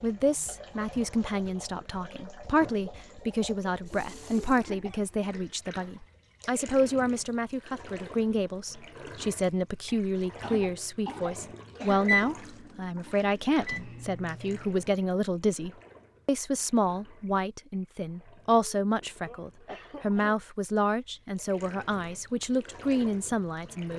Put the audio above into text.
With this, Matthew's companion stopped talking, partly because she was out of breath, and partly because they had reached the buggy. "I suppose you are Mr. Matthew Cuthbert of Green Gables?" she said in a peculiarly clear, sweet voice. "Well now, I'm afraid I can't," said Matthew, who was getting a little dizzy. Her face was small, white, and thin, also much freckled. Her mouth was large, and so were her eyes, which looked green in some lights and moods.